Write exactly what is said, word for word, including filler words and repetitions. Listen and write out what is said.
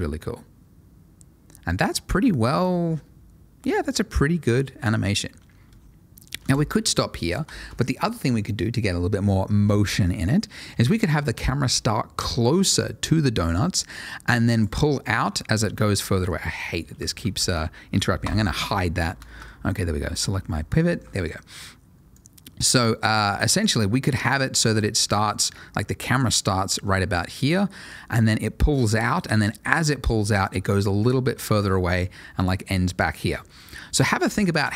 really cool. And that's pretty well, yeah, that's a pretty good animation. Now we could stop here, but the other thing we could do to get a little bit more motion in it is we could have the camera start closer to the donuts and then pull out as it goes further away. I hate that this keeps uh, interrupting. I'm going to hide that. Okay, there we go. Select my pivot. There we go. So uh, essentially we could have it so that it starts, like the camera starts right about here, and then it pulls out, and then as it pulls out, it goes a little bit further away and like ends back here. So have a think about